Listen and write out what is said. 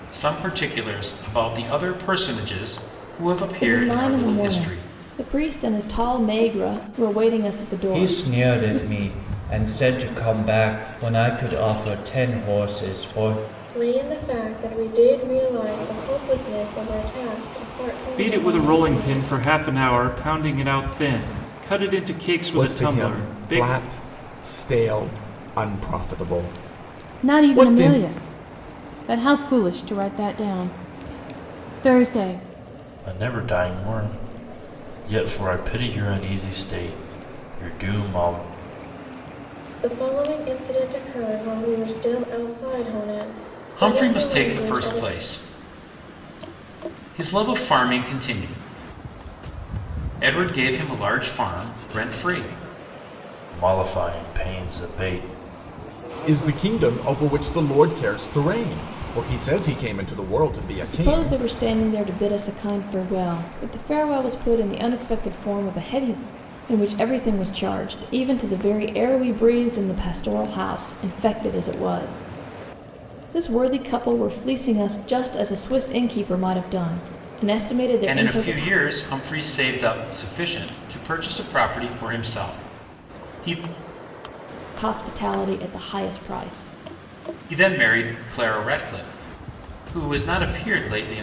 Some particulars about the other personages who have appeared in our little history. The priest and his tall maigre were awaiting us at the door. He sneered at me and said to come back when I could offer 10 horses for lay in the fact that we did realize the hopelessness of our task apart from beat it with a rolling pin for half an hour, pounding it out thin. Cut it into cakes with a tumbler. Flat, stale, unprofitable. Not even Amelia. But how foolish to write that down. Thursday. A never-dying worm. Yet for I pity your uneasy state, your doom all. The following incident occurred while we were still outside Honan. Humphrey must take the first place. His love of farming continued. Edward gave him a large farm, rent-free. Mollifying pains abate. Is the kingdom over which the Lord cares to reign, for he says he came into the world to be a king. Suppose they were standing there to bid us a kind farewell, but the farewell was put in the unexpected form of a heavy one, in which everything was charged, even to the very air we breathed in the pastoral house, infected as it was. This worthy couple were fleecing us just as a Swiss innkeeper might have done, and estimated their income. And in a few years, Humphrey saved up sufficient to purchase a property for himself. Hospitality at the highest price. He then married Clara Ratcliffe, who has not appeared lately